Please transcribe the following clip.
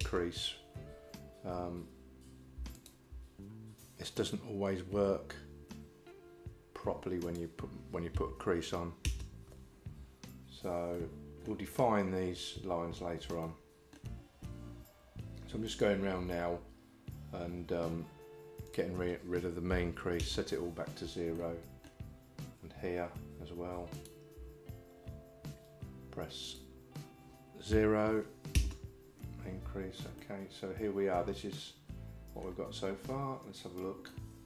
crease. This doesn't always work properly when you put a crease on. So we'll define these lines later on. So I'm just going around now and getting rid of the main crease, set it all back to 0, and here as well. Press 0, increase. Okay, so here we are. This is what we've got so far. Let's have a look.